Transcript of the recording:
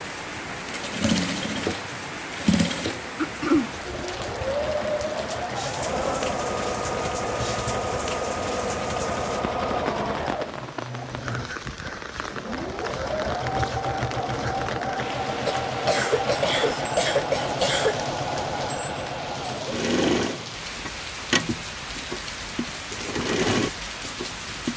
(no speech)